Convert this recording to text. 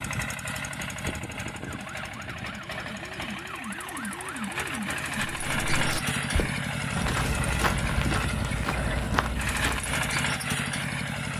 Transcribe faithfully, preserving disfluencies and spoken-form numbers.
(no speech)